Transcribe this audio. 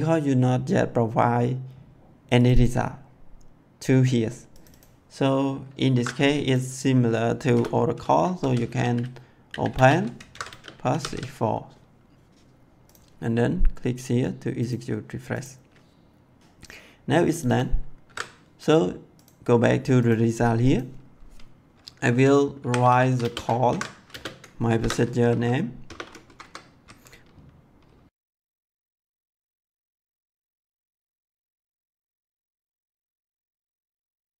because you not yet provide any result to here. So in this case, it's similar to Oracle. So you can open +4 and then click here to execute refresh. Now it's done. So go back to the result here. I will write the call, my passenger name.